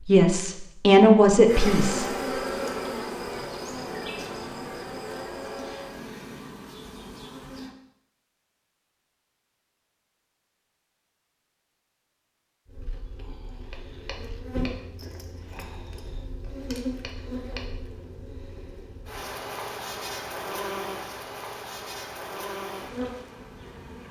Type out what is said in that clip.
Yes, Anna was at peace.